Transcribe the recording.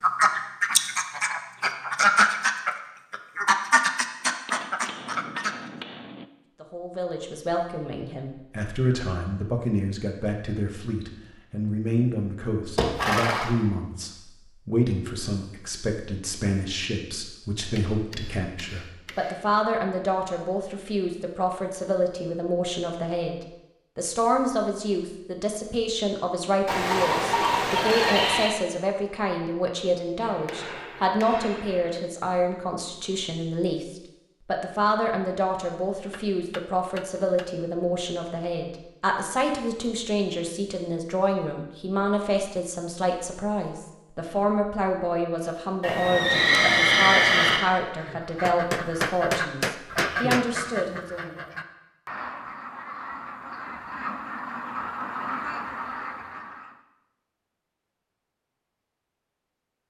The whole village was welcoming him. After a time, the buccaneers got back to their fleet and remained on the coast for about 3 months, waiting for some expected Spanish ships, which they hoped to capture. But the father and the daughter both refused the proffered civility with a motion of the head. The storms of his youth, the dissipation of his riper years, the great excesses of every kind in which he had indulged, had not impaired his iron constitution in the least. But the father and the daughter both refused the proffered civility with a motion of the head. At the sight of the 2 strangers seated in his drawing room, he manifested some slight surprise. The former ploughboy was of humble origin, but his heart and his character had developed with his fortunes. He understood his own.